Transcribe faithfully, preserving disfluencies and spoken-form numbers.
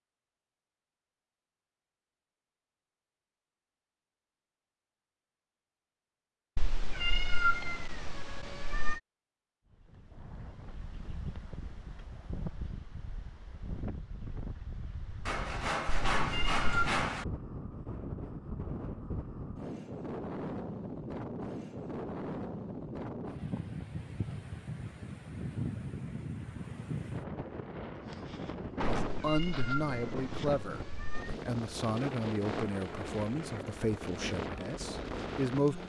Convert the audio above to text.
Undeniably clever, and the sonnet on the open-air performance of The Faithful Shepherdess is most